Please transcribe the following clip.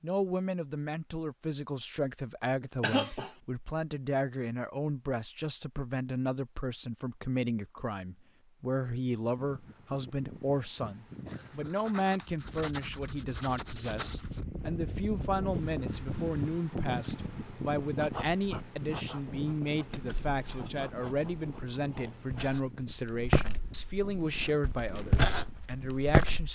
No women of the mental or physical strength of Agatha Webb would plant a dagger in her own breast just to prevent another person from committing a crime, were he lover, husband, or son. But no man can furnish what he does not possess, and the few final minutes before noon passed by without any addition being made to the facts which had already been presented for general consideration. This feeling was shared by others, and the reaction